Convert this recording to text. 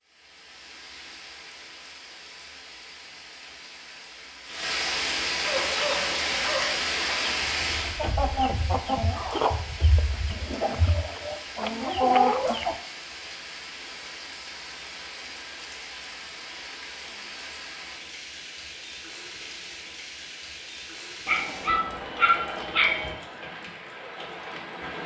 (no speech)